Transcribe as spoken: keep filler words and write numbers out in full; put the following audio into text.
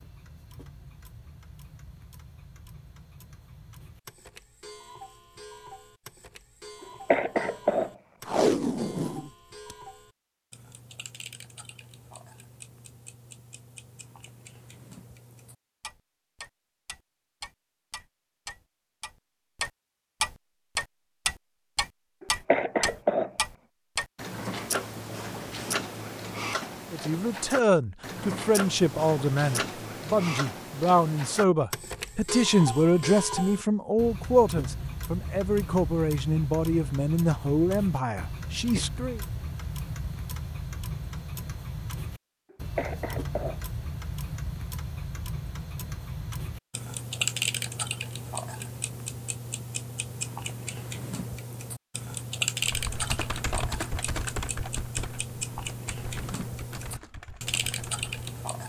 You return to Friendship Alderman, Bungie, Brown and Sober. Petitions were addressed to me from all quarters, from every corporation and body of men in the whole empire. She screamed.